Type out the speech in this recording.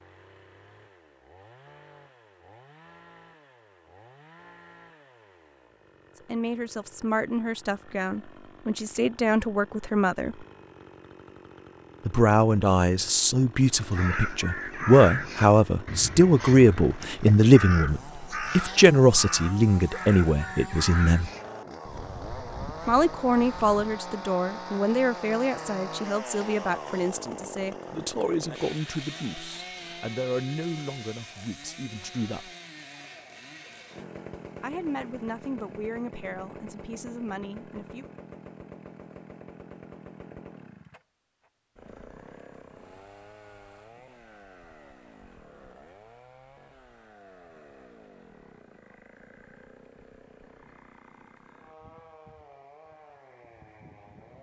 And made herself smart in her stuffed gown when she sat down to work with her mother. The brow and eyes, so beautiful in the picture, were, however, still agreeable in the living woman. If generosity lingered anywhere, it was in them. Molly Corney followed her to the door, and when they were fairly outside, she held Sylvia back for an instant to say, "The Tories have gone to the deuce, and there are no longer enough Whigs even to do that." I had met with nothing but wearing apparel and some pieces of money and a few...